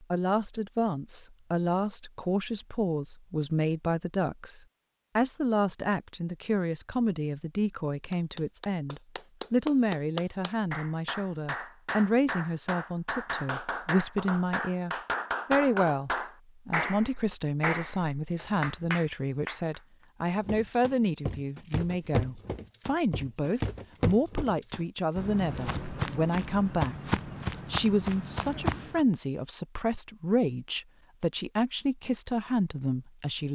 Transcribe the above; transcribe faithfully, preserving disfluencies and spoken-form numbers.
A last advance, a last cautious pause was made by the ducks. As the last act in the curious comedy of the decoy came to its end, little Mary laid her hand on my shoulder, and raising herself on tiptoe, whispered in my ear, "Very well," and Monte Cristo made a sign with his hand to the notary, which said, "I have no further need of you. You may go. Find you both more polite to each other than ever when I come back." She was in such a frenzy of suppressed rage that she actually kissed her hand to them as she